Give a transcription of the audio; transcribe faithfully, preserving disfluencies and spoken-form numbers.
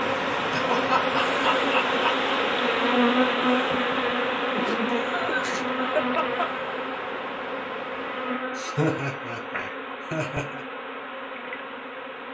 (no speech)